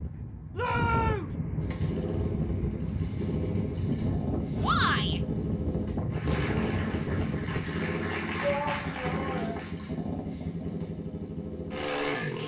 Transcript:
Loot! Why?